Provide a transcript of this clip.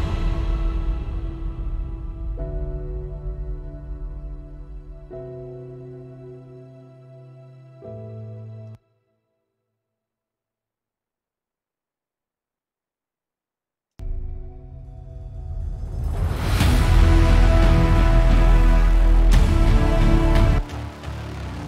(no speech)